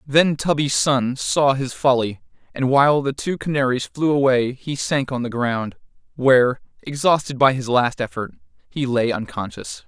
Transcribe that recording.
Then Tubby's son saw his folly, and while the 2 canaries flew away, he sank on the ground, where, exhausted by his last effort, he lay unconscious.